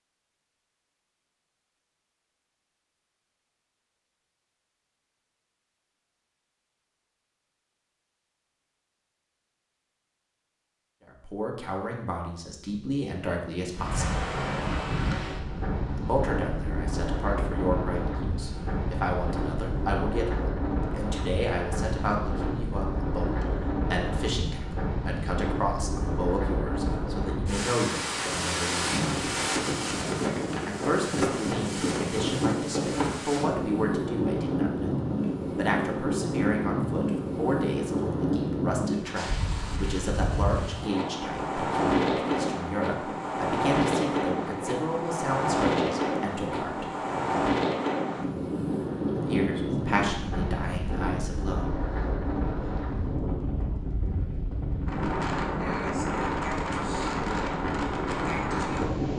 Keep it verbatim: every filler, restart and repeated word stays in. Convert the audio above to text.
Our poor, cowering bodies as deeply and darkly as possible. The motor down there I set apart for your private use. If I want another, I will get one. And today I will set about looking you up a boat and fishing tackle and cut across on the bow of yours so that you may know you whenever you need. At first, Mister Lee to a condition like this, for what we were to do I did not know. But after persevering on foot for four days along the deep rusted track, which is of that large gauge type peculiar to Eastern Europe, I began to see that there were considerable sound stretches and took heart. Ears with passionately dying eyes aglow.